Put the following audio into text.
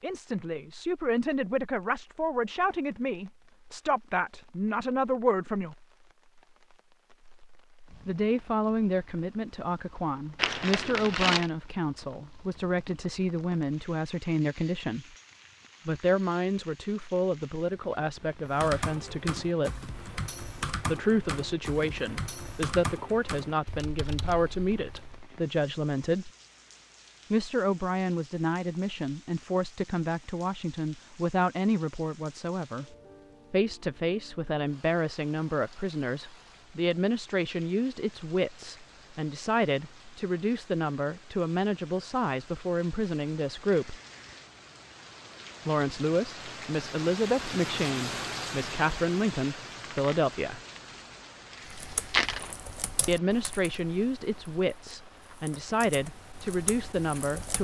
Instantly, Superintendent Whitaker rushed forward, shouting at me, "Stop that! Not another word from you!" The day following their commitment to Occoquan, Mr. O'Brien of Council was directed to see the women to ascertain their condition. But their minds were too full of the political aspect of our offense to conceal it. The truth of the situation is that the court has not been given power to meet it, the judge lamented. Mr. O'Brien was denied admission and forced to come back to Washington without any report whatsoever. Face to face with an embarrassing number of prisoners, the administration used its wits and decided to reduce the number to a manageable size before imprisoning this group. Lawrence Lewis, Miss Elizabeth McShane, Miss Catherine Lincoln, Philadelphia. The administration used its wits and decided to reduce the number to